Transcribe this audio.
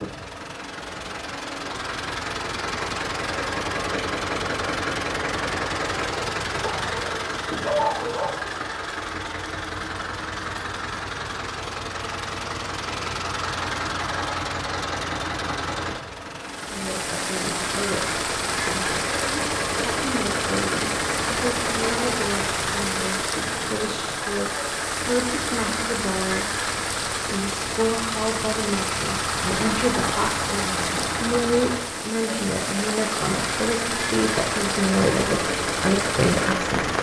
Unclean asset.